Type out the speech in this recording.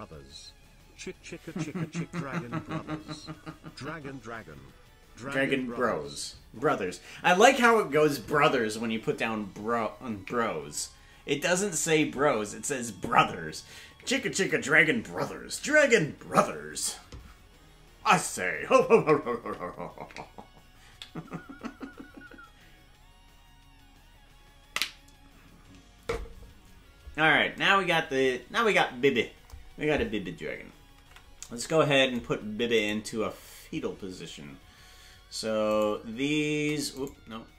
Brothers. Chick Dragon Brothers. Dragon Bros. Brothers. I like how it goes brothers when you put down bros. It doesn't say bros, it says brothers. Chicka Dragon Brothers. Dragon Brothers. I say. Ho ho ho ho ho ho ho ho. Alright, now we got Bibi. We got a Bibi dragon. Let's go ahead and put Bibi into a fetal position. So these, no,